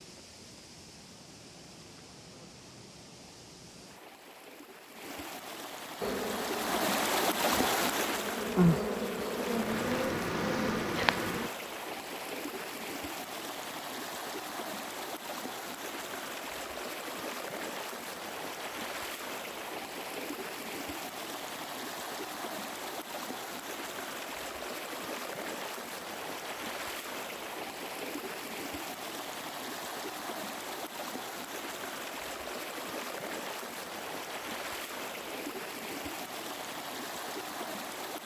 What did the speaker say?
(no speech)